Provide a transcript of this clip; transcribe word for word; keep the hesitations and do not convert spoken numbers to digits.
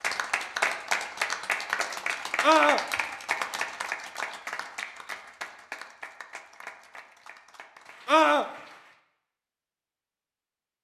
Ah! Ah!